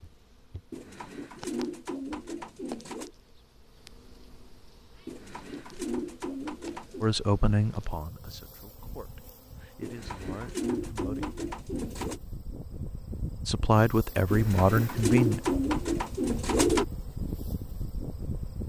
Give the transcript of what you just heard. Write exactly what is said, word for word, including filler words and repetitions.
Doors opening upon a central court. It is large and commodious, supplied with every modern convenience.